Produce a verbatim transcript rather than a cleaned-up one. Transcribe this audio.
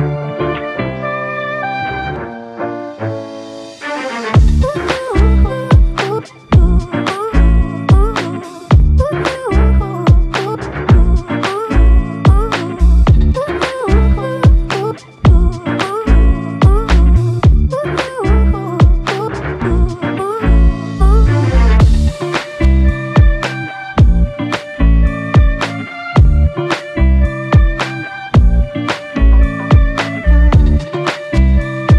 (no speech)